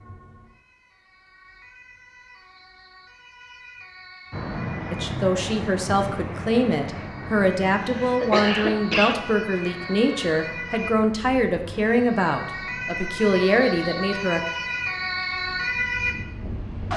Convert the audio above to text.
Though she herself could claim it, her adaptable, wandering, Weltbürgerliche nature had grown tired of caring about, a peculiarity that made her